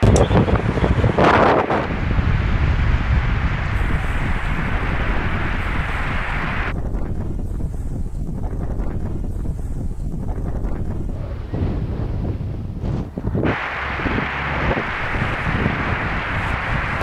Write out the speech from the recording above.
(no speech)